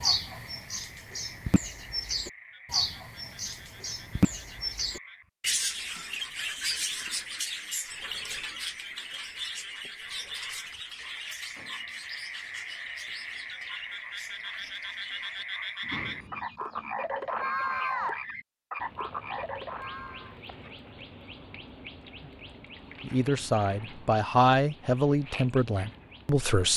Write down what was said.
Either side by high, heavily timbered land through